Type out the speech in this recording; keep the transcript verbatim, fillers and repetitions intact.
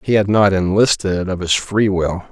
He had not enlisted of his free will.